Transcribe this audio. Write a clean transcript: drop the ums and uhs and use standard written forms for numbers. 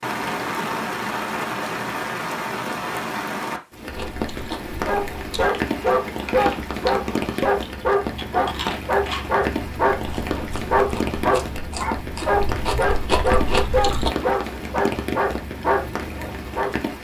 (no speech)